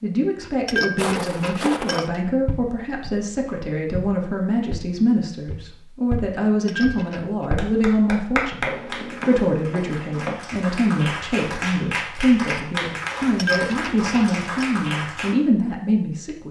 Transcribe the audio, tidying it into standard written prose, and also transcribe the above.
Did you expect it would be as a merchant or a banker, or perhaps as secretary to one of Her Majesty's ministers? Or that I was a gentleman at large living on my fortune? Retorted Richard Hazel, in a tone of chafed anguish, painful to hear, knowing that it might be someone calling me, and even that made me sick.